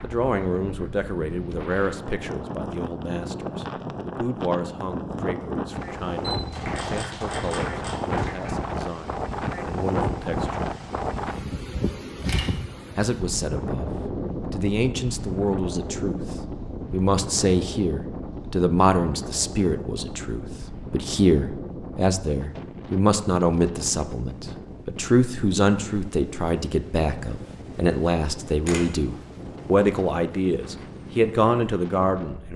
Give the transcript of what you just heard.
The drawing rooms were decorated with the rarest pictures by the old masters. The boudoirs hung with draperies from China, fanciful colors, fantastic design, and wonderful texture. As it was said above, to the ancients the world was a truth. We must say here, to the moderns the spirit was a truth. But here, as there, we must not omit the supplement. A truth whose untruth they tried to get back of, and at last they really do. Poetical ideas. He had gone into the garden and